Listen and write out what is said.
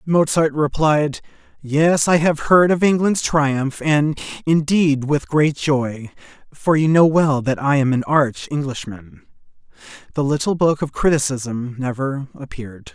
Mozart replied, "Yes, I have heard of England's triumph, and indeed with great joy, for you know well that I am an arch Englishman." The little book of criticism never appeared.